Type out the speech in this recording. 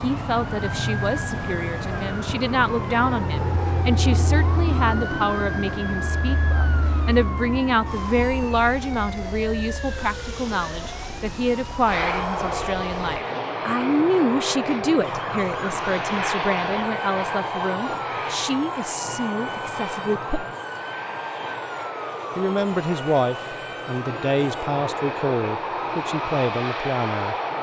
he felt that if she was superior to him, she did not look down on him, and she certainly had the power of making him speak well, and of bringing out the very large amount of real useful practical knowledge that he had acquired in his Australian life. "I knew she could do it," Harriet whispered to Mr. Brandon when Alice left the room. "She is so excessively quick." He remembered his wife, and the "Days Past Recall," which he played on the piano.